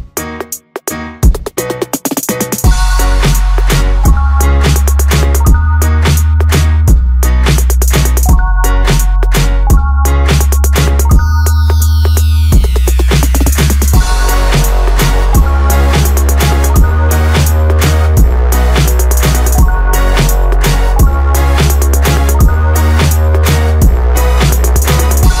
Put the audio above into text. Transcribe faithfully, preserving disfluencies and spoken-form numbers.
(no speech)